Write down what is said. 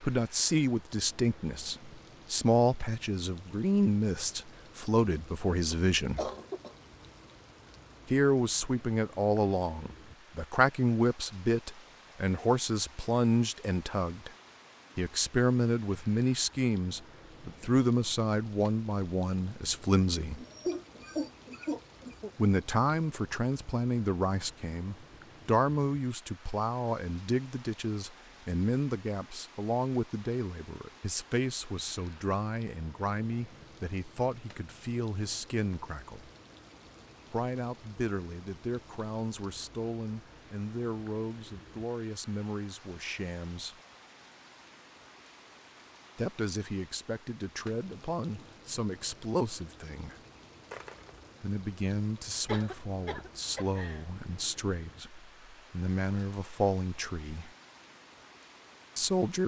could not see with distinctness. Small patches of green mist floated before his vision. Fear was sweeping it all along. The cracking whips bit, and horses plunged and tugged. He experimented with many schemes, but threw them aside one by one as flimsy. When the time for transplanting the rice came, Dharmu used to plow and dig the ditches and mend the gaps along with the day laborer. His face was so dry and grimy that he thought he could feel his skin crackle. Cried out bitterly that their crowns were stolen and their robes of glorious memories were shams. Stepped as if he expected to tread upon some explosive thing. Then it began to swing forward, slow and straight, in the manner of a falling tree. "Soldier